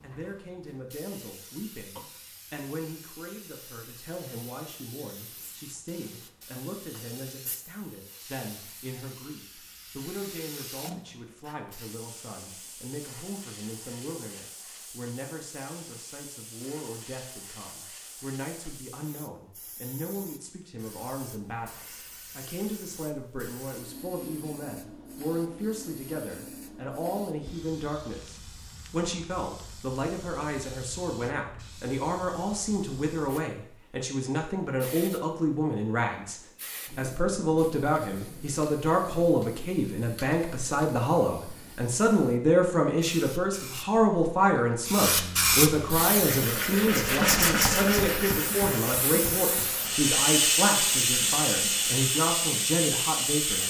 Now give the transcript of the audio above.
And there came to him a damsel, weeping. And when he craved of her to tell him why she mourned, she stayed and looked at him as if astounded. Then, in her grief, the widow Jane resolved that she would fly with her little son and make a home for him in some wilderness, where never sounds or sights of war or death would come, where nights would be unknown, and no one would speak to him of arms and battles. I came to this land of Britain where it was full of evil men, warring fiercely together, and all in a heathen darkness. When she fell, the light of her eyes and her sword went out, and the armor all seemed to wither away, and she was nothing but an old ugly woman in rags. As Percival looked about him, he saw the dark hole of a cave in a bank beside the hollow, and suddenly therefrom issued a burst of horrible fire and smoke. With a cry as of a fiend of lightning suddenly appeared before him on a great horse, whose eyes flashed as with fire, and his nostrils jetted hot vapor.